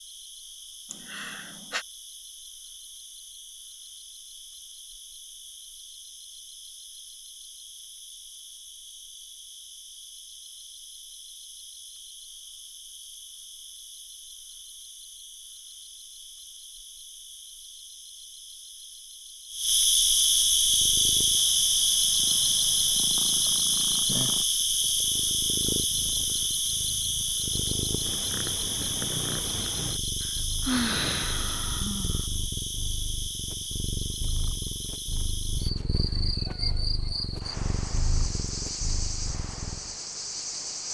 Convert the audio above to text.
(no speech)